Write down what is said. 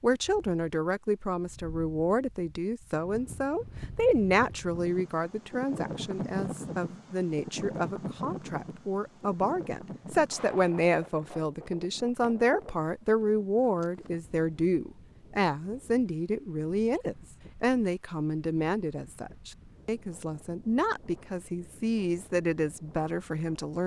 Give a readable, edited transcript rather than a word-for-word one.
Where children are directly promised a reward if they do so and so, they naturally regard the transaction as of the nature of a contract or a bargain, such that when they have fulfilled the conditions on their part, the reward is their due, as indeed it really is, and they come and demand it as such. Take his lesson not because he sees that it is better for him to learn